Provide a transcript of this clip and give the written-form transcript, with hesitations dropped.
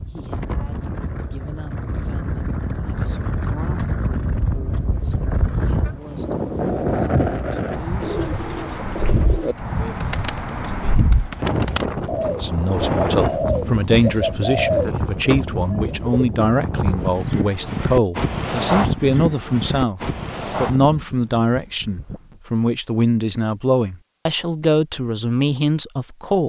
He had given up the attendant and was practically important. He was the one to do so. It's not at all. From a dangerous position, we have achieved one which only directly involved a waste of coal. There seems to be another from south, but none from the direction from which the wind is now blowing. I shall go to Razumihin's of coal.